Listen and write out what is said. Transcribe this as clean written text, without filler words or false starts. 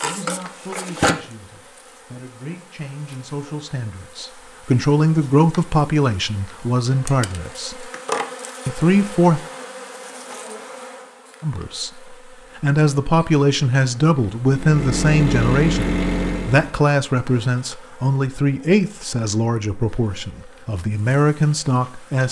It was not fully appreciated that a great change in social standards, controlling the growth of population, was in progress. 3/4 numbers. And as the population has doubled within the same generation, that class represents only 3/8 as large a proportion of the American stock as